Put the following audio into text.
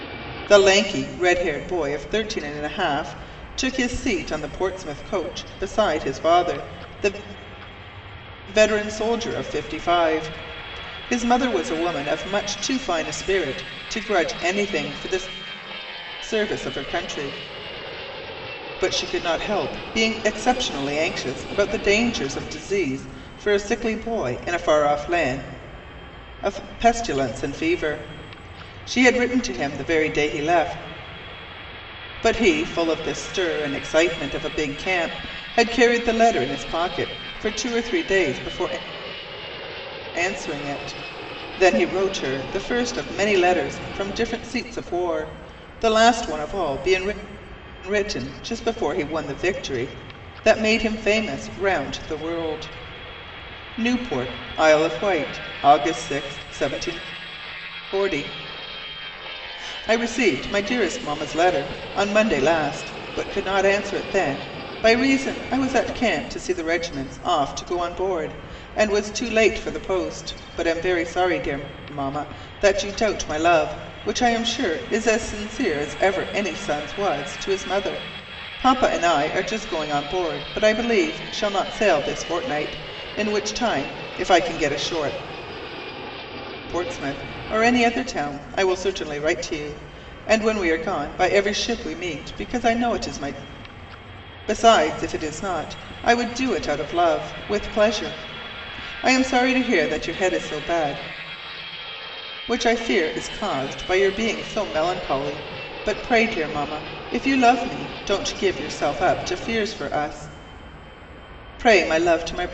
The lanky, red-haired boy of 13 1/2 took his seat on the Portsmouth coach beside his father, the veteran soldier of 55. His mother was a woman of much too fine a spirit to grudge anything for the service of her country, but she could not help being exceptionally anxious about the dangers of disease for a sickly boy in a far-off land of pestilence and fever. She had written to him the very day he left, but he, full of the stir and excitement of a big camp, had carried the letter in his pocket for 2 or 3 days before answering it. Then he wrote her the first of many letters from different seats of war, the last one of all being written just before he won the victory that made him famous round the world. Newport, Isle of Wight, August 6, 1740. I received my dearest Mamma's letter on Monday last, but could not answer it then, by reason I was at camp to see the regiments off to go on board, and was too late for the post, but am very sorry, dear Mamma, that you doubt my love, which I am sure is as sincere as ever any son's was to his mother. Papa and I are just going on board, but I believe shall not sail this fortnight, in which time, if I can get ashore at Portsmouth or any other town, I will certainly write to you, and when we are gone, by every ship we meet, because I know it is my... Besides, if it is not, I would do it out of love, with pleasure. I am sorry to hear that your head is so bad, which I fear is caused by your being so melancholy. But pray, dear Mamma, if you love me, don't give yourself up to fears for us. Pray my love to my